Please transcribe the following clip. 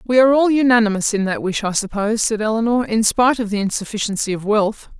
"We are all unanimous in that wish, I suppose," said Elinor, "in spite of the insufficiency of wealth."